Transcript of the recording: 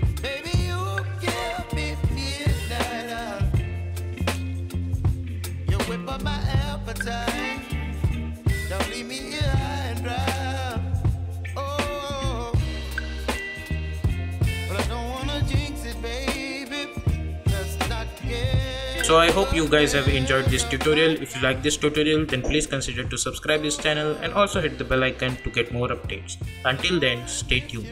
Baby, you give me midnight. You whip up my appetite. Don't leave me here high and dry. Oh, but I don't wanna jinx it, baby. Let's not get. So I hope you guys have enjoyed this tutorial. If you like this tutorial, then please consider to subscribe this channel and also hit the bell icon to get more updates. Until then, stay tuned.